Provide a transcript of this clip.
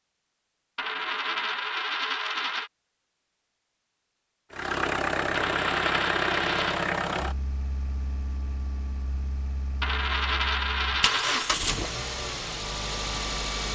(no speech)